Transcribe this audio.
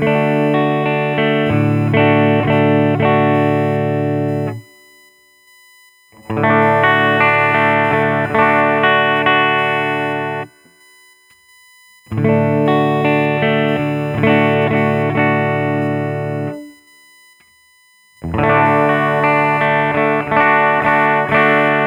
(no speech)